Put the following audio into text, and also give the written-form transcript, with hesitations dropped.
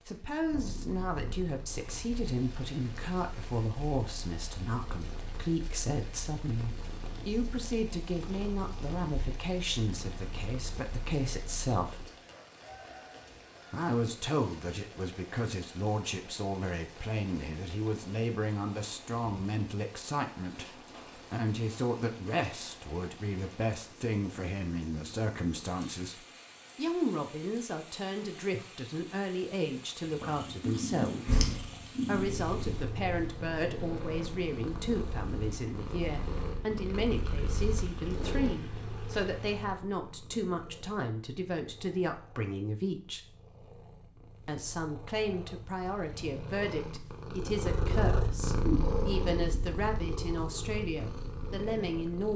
"Suppose, now that you have succeeded in putting the cart before the horse, Mr. Narkom," Cleek said suddenly, "you proceed to give me not the ramifications of the case, but the case itself." "I was told that it was because his lordship saw very plainly that he was labouring under strong mental excitement, and he thought that rest would be the best thing for him in the circumstances." Young robins are turned adrift at an early age to look after themselves, a result of the parent bird always rearing 2 families in the year, and in many cases even 3, so that they have not too much time to devote to the upbringing of each. As some claim to priority of verdict, it is a curse, even as the rabbit in Australia, the lemming in Norway,